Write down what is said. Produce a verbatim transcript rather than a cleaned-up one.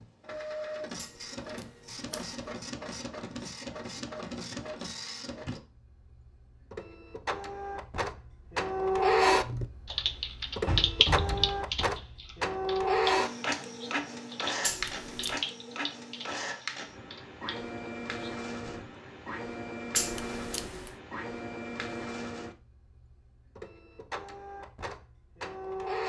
(no speech)